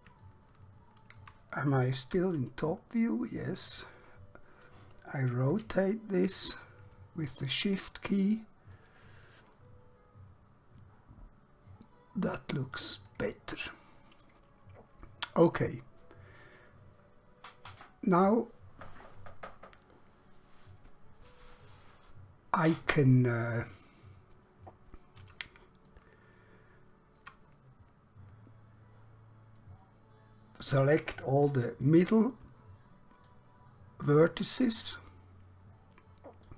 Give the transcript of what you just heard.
Am I still in top view? Yes. I rotate this with the Shift key. That looks better. Okay. Now I can select all the middle vertices